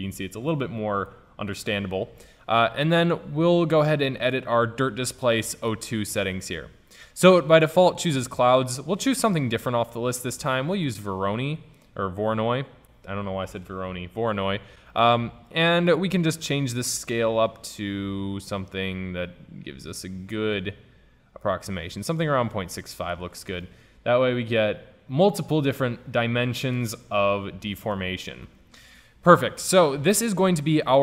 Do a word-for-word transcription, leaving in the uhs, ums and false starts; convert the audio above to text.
You can see it's a little bit more understandable. Uh, and then we'll go ahead and edit our dirt displace O two settings here. So it by default chooses clouds. We'll choose something different off the list this time. We'll use Voronoi, or Voronoi. I don't know why I said Voronoi. Voronoi. Um, and we can just change this scale up to something that gives us a good approximation. Something around zero point six five looks good. That way we get multiple different dimensions of deformation. Perfect. So this is going to be our